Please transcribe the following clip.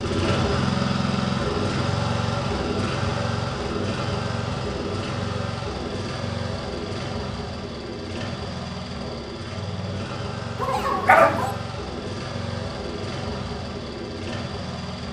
(no speech)